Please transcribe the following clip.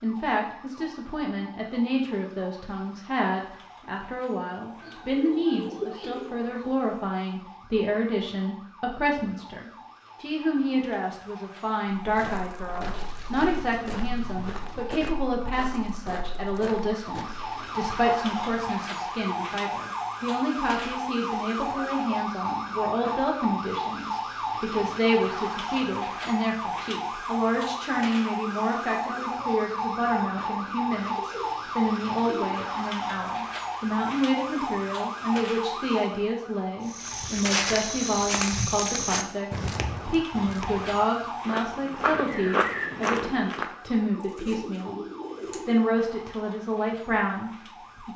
In fact, his disappointment at the nature of those tongues had, after a while, been the means of still further glorifying the erudition of Christminster. She whom he addressed was a fine, dark–eyed girl, not exactly handsome, but capable of passing as such at a little distance, despite some coarseness of skin and fibre. The only copies he had been able to lay hands on were old Delphin editions, because they were superseded, and therefore cheap. A large churning may be more effectively cleared of the buttermilk in a few minutes than in the old way in an hour. The mountain weight of material under which the ideas lay, in those dusty volumes called the classics, piqued him into a dogged, mouse-like subtlety of attempt to move it piecemeal. Then roast it till it is a light brown.